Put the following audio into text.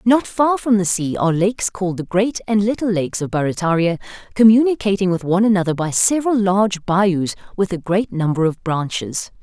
Not far from the sea are lakes called the Great and Little Lakes of Barataria, communicating with one another by several large bayous with a great number of branches.